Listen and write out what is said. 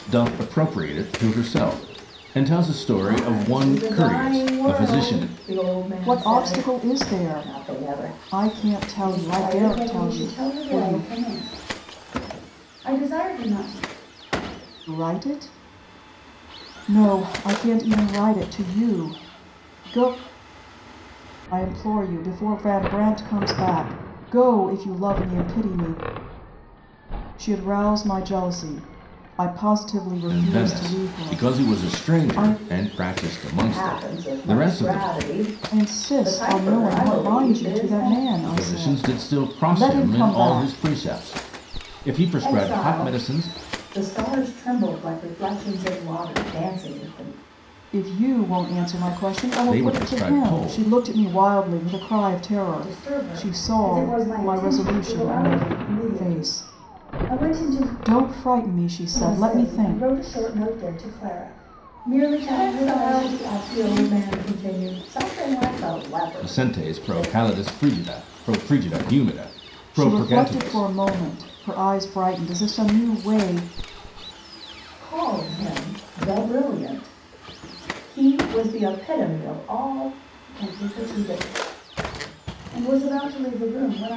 doth appropriate it to herself, and tells a story of one Courteous, a physician. What obstacle is there? I can't tell you. I dare tell you. Will you? I desire you not to. Write it? No, I can't even write it to you. Go. I implore you, before Van Brandt comes back. Go, if you love me and pity me. She had roused my jealousy. I positively refused to leave her. Because he was a stranger and practiced amongst them. The rest of them. I insist on knowing what binds you to that man, I said. Physicians did still cross him in all his precepts. If he prescribed hot medicines, the stars trembled like reflections of water dancing with them. If you won't answer my question, I will put it to him. Cold. She looked at me wildly with a cry of terror. She saw my resolution on my face. Don't frighten me, she said. Let me think. I wrote a short note there to Clara. Merely telling her that the old man continued, something like a leper. Vicentes pro calidus frigida, pro frigida humida, pro purgativus. She reflected for a moment. Her eyes brightened as if some new way. Call him the brilliant. He was the epitome of all antiquity and was about to leave the room when